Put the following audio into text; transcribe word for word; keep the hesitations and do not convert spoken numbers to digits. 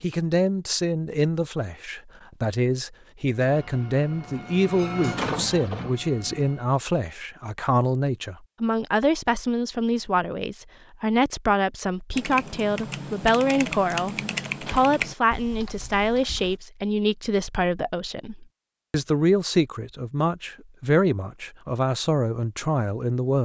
He condemned sin in the flesh, that is, he there condemned the evil root of sin which is in our flesh, our carnal nature. Among other specimens from these waterways, our nets brought up some peacock-tailed Libellarian coral, polyps flattened into stylish shapes and unique to this part of the ocean. It is the real secret of much, very much, of our sorrow and trial in the world.